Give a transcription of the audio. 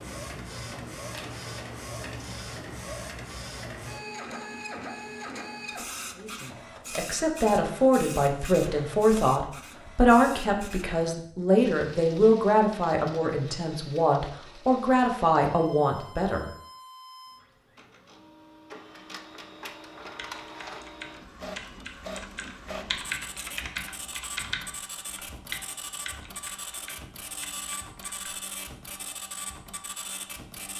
Except that afforded by thrift and forethought, but are kept because later they will gratify a more intense want or gratify a want better.